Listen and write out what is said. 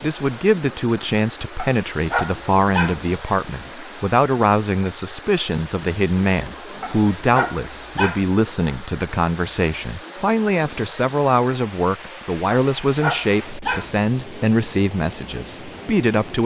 This would give the two a chance to penetrate to the far end of the apartment without arousing the suspicions of the hidden man, who doubtless would be listening to the conversation. Finally, after several hours of work, the wireless was in shape to send and receive messages. Speed it up to